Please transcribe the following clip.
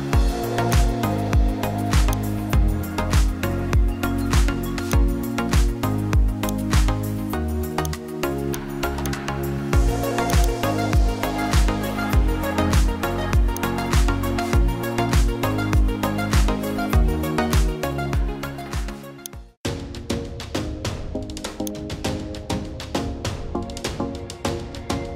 (no speech)